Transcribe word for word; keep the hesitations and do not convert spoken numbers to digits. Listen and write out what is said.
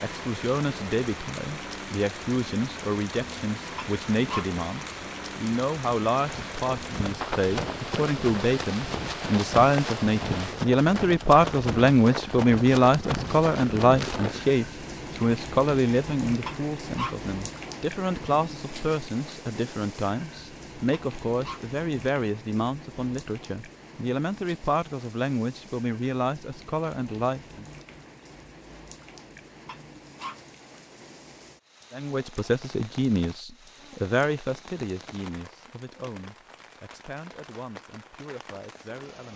exclusiones debitare, the exclusions or rejections which nature demands, we know how large its part of these play according to Bacon in The Science of Nature. The elementary particles of language will be realized as colour and light and shape through his scholarly living in the full sense of them. Different classes of persons, at different times, make of course very various demands upon literature. The elementary particles of language will be realized as colour and light and language possesses a genius, a very fastidious genius, of its own, expand at once and purify its very elements.